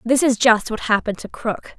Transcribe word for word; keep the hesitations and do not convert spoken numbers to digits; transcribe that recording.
This is just what happened to Crook.